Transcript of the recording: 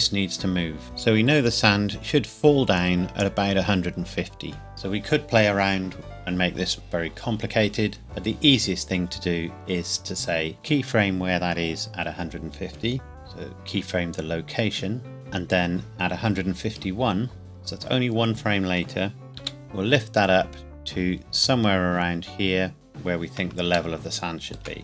needs to move. So we know the sand should fall down at about 150. So we could play around and make this very complicated, but the easiest thing to do is to say keyframe where that is at 150. So keyframe the location, and then at 151, so it's only one frame later, we'll lift that up to somewhere around here where we think the level of the sand should be.